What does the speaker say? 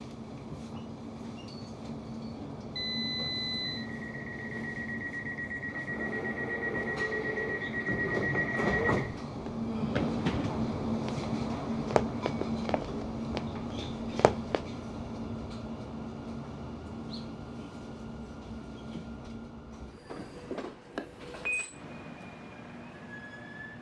(no speech)